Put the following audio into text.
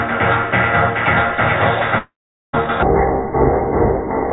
(no speech)